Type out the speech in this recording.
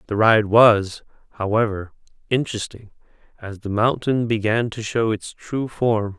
The ride was, however, interesting, as the mountain began to show its true form